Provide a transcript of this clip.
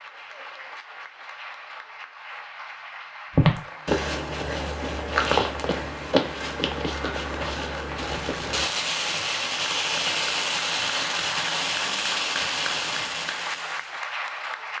(no speech)